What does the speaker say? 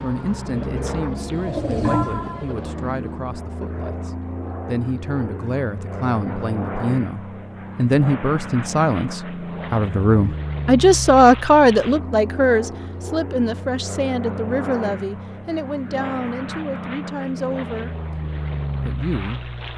For an instant, it seemed seriously likely that he would stride across the footlights. Then he turned to glare at the clown playing the piano. And then he burst in silence out of the room. I just saw a car that looked like hers slip in the fresh sand at the river levee, and it went down and 2 or 3 times over. But you